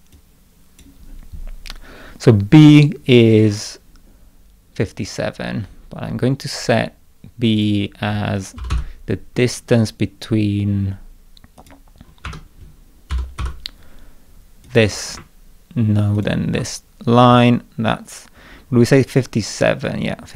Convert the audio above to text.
So B is 57, but I'm going to set B as the distance between this node and this line. That's, would we say 57? Yeah,